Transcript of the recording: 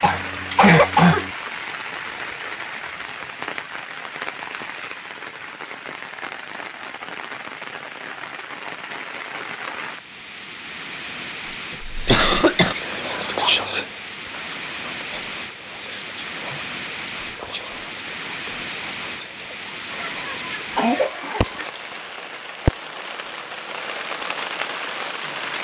(no speech)